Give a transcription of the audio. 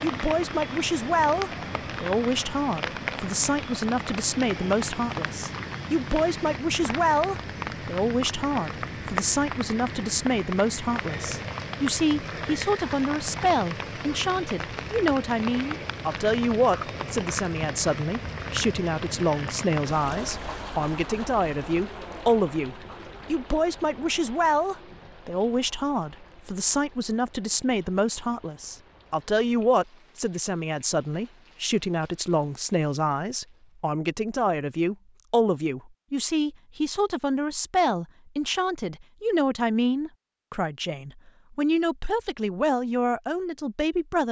You boys might wish as well. They all wished hard, for the sight was enough to dismay the most heartless. You boys might wish as well. They all wished hard, for the sight was enough to dismay the most heartless. You see, he's sort of under a spell, enchanted, you know what I mean. I'll tell you what, said the Psammead suddenly, shooting out its long snail's eyes. I'm getting tired of you, all of you. You boys might wish as well. They all wished hard, for the sight was enough to dismay the most heartless. I'll tell you what, said the Psammead suddenly, shooting out its long snail's eyes. I'm getting tired of you, all of you. You see, he's sort of under a spell, enchanted, you know what I mean, cried Jane, when you know perfectly well you're our own little baby brother